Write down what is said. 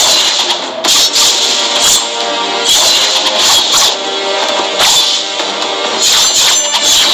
(no speech)